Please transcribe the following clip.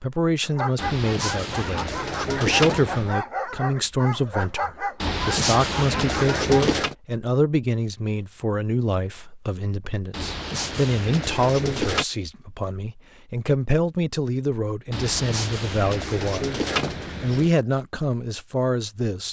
Preparations must be made without delay, for shelter from the coming storms of winter. The stock must be cared for, and other beginnings made for a new life of independence. Then an intolerable thirst seized upon me, and compelled me to leave the road and descend into the valley for water. And we had not come as far as this